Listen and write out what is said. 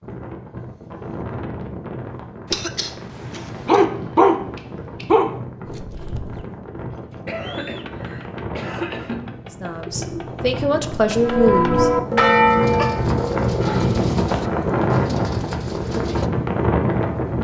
Snobs. Think how much pleasure you lose.